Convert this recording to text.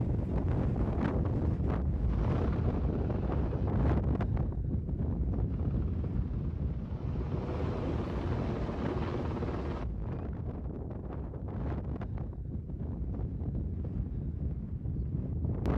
(no speech)